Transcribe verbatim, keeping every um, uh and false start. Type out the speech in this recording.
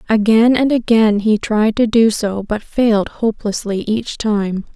Again and again he tried to do so, but failed hopelessly each time.